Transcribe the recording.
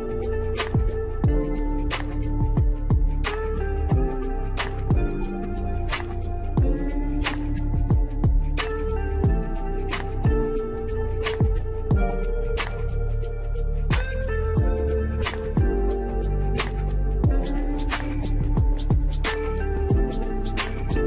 (no speech)